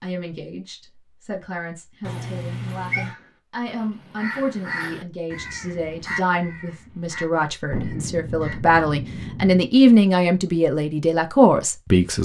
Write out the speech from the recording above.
I am engaged, said Clarence, hesitating and laughing. I am unfortunately engaged today to dine with Mr. Rochford and Sir Philip Baddeley, and in the evening I am to be at Lady Delacour's. Speaks